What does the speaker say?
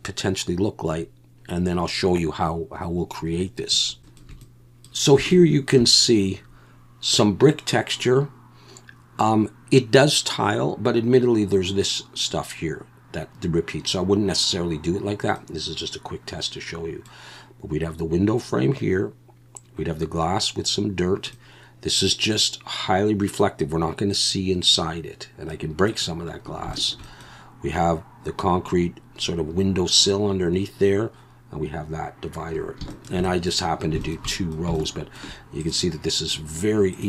potentially look like, and then I'll show you how we'll create this. So here you can see some brick texture. It does tile, but admittedly there's this stuff here that repeats, so I wouldn't necessarily do it like that. This is just a quick test to show you. But we'd have the window frame here, we'd have the glass with some dirt. This is just highly reflective. We're not going to see inside it, and I can break some of that glass. We have the concrete sort of window sill underneath there, and we have that divider. And I just happen to do 2 rows, but you can see that this is very